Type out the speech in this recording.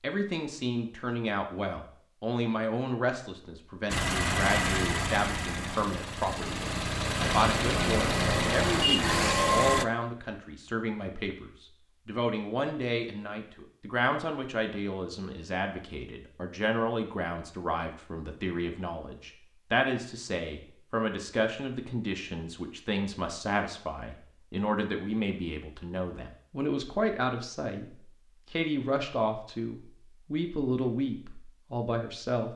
Everything seemed turning out well, only my own restlessness prevented me gradually establishing a permanent property. I bought a good horse, and every week I went all around the country serving my papers, devoting one day and night to it. The grounds on which idealism is advocated are generally grounds derived from the theory of knowledge. That is to say, from a discussion of the conditions which things must satisfy in order that we may be able to know them. When it was quite out of sight, Katie rushed off to weep a little weep all by herself.